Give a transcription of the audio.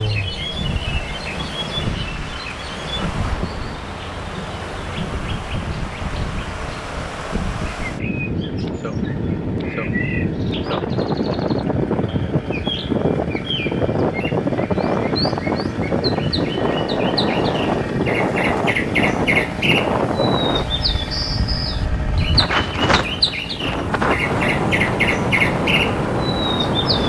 (no speech)